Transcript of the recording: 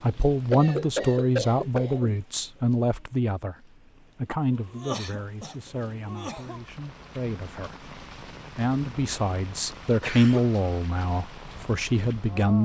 I pulled one of the stories out by the roots and left the other, a kind of literary Caesarean operation, afraid of her. And, besides, there came a lull now, for she had begun